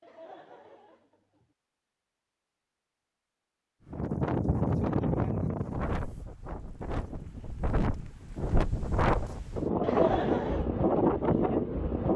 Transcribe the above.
(no speech)